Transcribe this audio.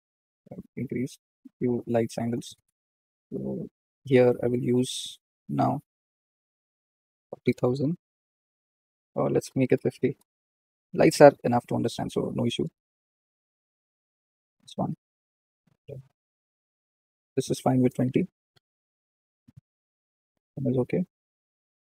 increase few light angles. So here I will use now 40,000, or let's make it 50. Lights are enough to understand, so no issue. This one, this is fine with 20. That is okay.